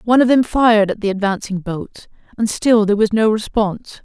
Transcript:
One of them fired at the advancing boat, and still there was no response.